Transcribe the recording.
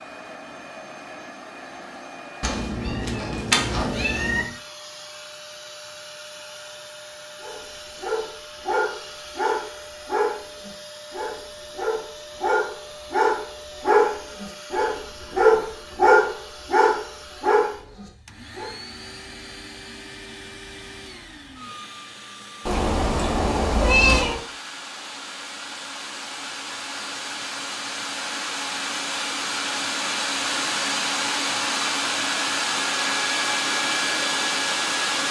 (no speech)